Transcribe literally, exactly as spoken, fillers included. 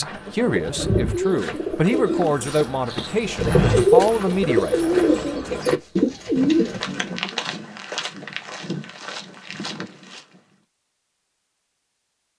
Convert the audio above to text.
Curious, if true, but he records without modification the fall of a meteorite.